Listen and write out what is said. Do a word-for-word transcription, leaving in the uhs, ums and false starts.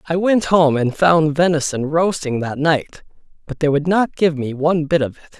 I went home and found venison roasting that night, but they would not give me one bit of it.